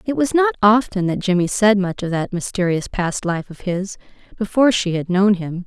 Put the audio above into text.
It was not often that Jimmy said much of that mysterious past life of his before she had known him.